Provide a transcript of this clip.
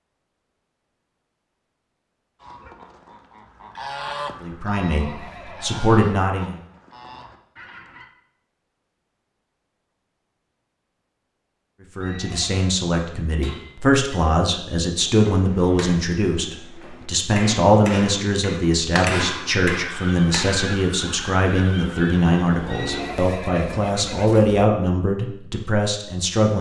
Primate supported Nottingham. Referred to the same select committee. First clause, as it stood when the bill was introduced, dispensed all the ministers of the established church from the necessity of subscribing the 39 articles, felt by a class already outnumbered, depressed, and struggling